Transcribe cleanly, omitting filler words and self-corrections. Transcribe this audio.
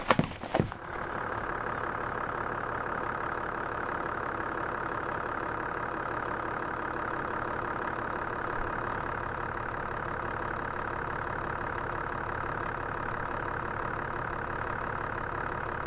(no speech)